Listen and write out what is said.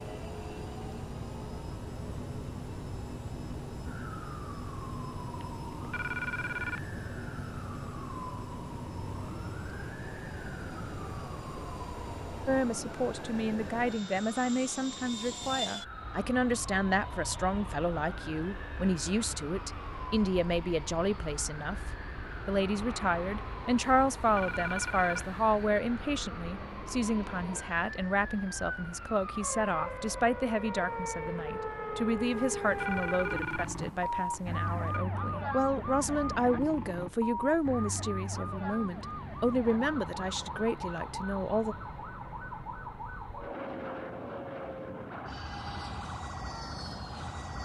Firm a support to me in the guiding them as I may sometimes require. I can understand that for a strong fellow like you, when he's used to it. India may be a jolly place enough. The ladies retired, and Charles followed them as far as the hall where, impatiently, seizing upon his hat and wrapping himself in his cloak, he set off, despite the heavy darkness of the night, to relieve his heart from the load that oppressed it by passing an hour at Oakley. Well, Rosamond, I will go, for you grow more mysterious every moment. Only remember that I should greatly like to know all the...